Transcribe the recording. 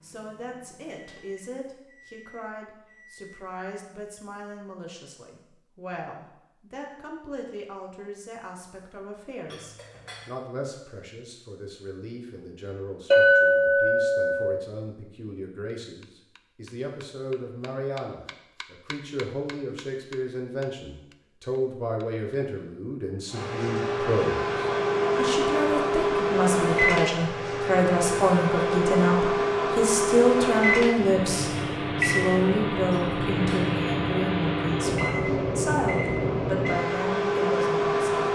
"So that's it, is it?" he cried, surprised but smiling maliciously. "Well, that completely alters the aspect of affairs." Not less precious for this relief in the general structure of the piece than for its own peculiar graces is the episode of Mariana, a creature wholly of Shakespeare's invention, told by way of interlude in subdued prose. "I should rather think it must be a pleasure," cried Raskolnikov, getting up. His still trembling lips slowly broke into an angry, mocking smile. Silent, but by then